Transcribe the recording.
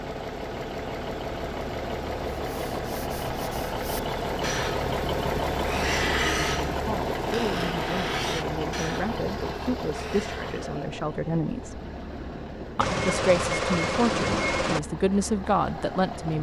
Discharges on their sheltered enemies. Disgrace is to me fortune. It is the goodness of God that lent to me